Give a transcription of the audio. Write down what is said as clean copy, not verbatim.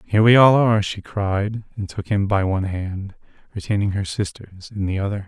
"Here we all are," she cried, and took him by one hand, retaining her sister's in the other.